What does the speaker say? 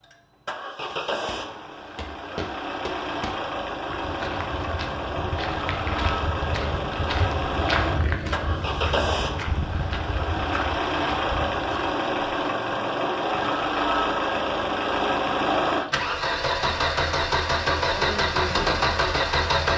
(no speech)